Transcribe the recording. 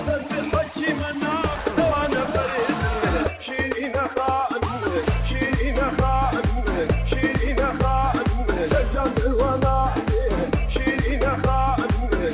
(no speech)